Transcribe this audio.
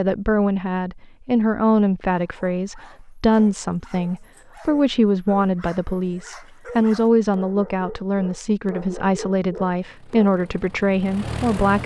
that Berwin had, in her own emphatic phrase, done something, for which he was wanted by the police, and was always on the lookout to learn the secret of his isolated life, in order to betray him, or blackmail